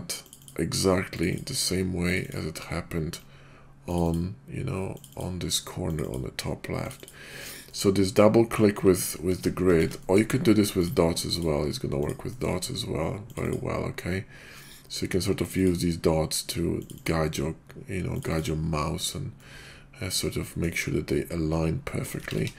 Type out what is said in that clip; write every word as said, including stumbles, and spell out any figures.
exactly the same way as it happened on, you know, on this corner on the top left. So this double click with with the grid, or you can do this with dots as well. It's going to work with dots as well very well. Okay, so you can sort of use these dots to guide your, you know, guide your mouse and uh, sort of make sure that they align perfectly.